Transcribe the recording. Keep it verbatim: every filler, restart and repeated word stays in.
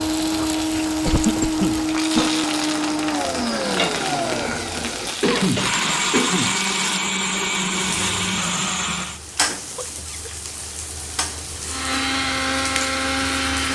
(no speech)